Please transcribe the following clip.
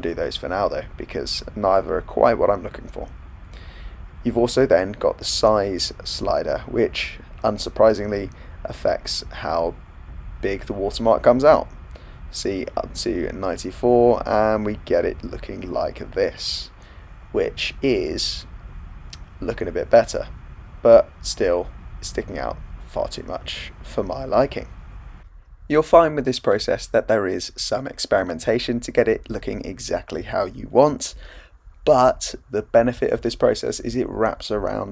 do those for now though, because neither are quite what I'm looking for. You've also then got the size slider, which unsurprisingly affects how big the watermark comes out. See, up to 94, and we get it looking like this, which is looking a bit better, but still sticking out far too much for my liking. You'll find with this process that there is some experimentation to get it looking exactly how you want, but the benefit of this process is it wraps around